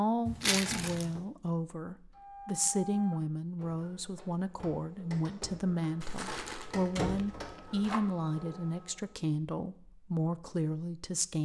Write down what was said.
All was well over. The sitting women rose with one accord and went to the mantel, where one even lighted an extra candle more clearly to scan.